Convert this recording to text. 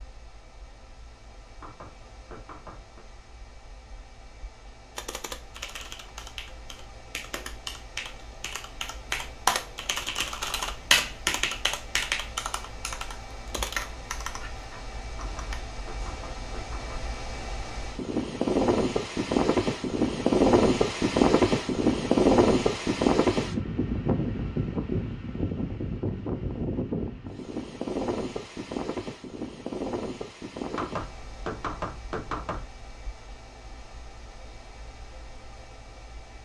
(no speech)